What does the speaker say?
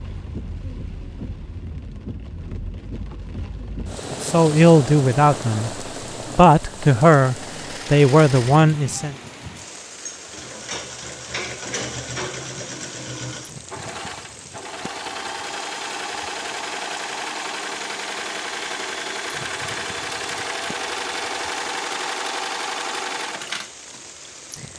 so ill do without them, but to her they were the one essential.